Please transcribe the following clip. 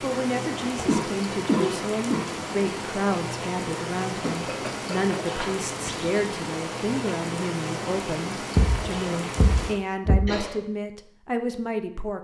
For whenever Jesus came to Jerusalem, great crowds gathered around him. None of the priests dared to lay a finger on him in the open, and I must admit I was mighty poor